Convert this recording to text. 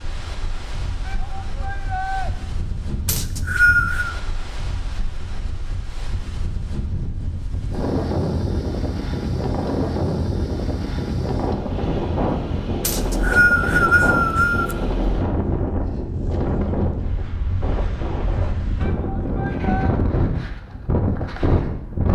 (no speech)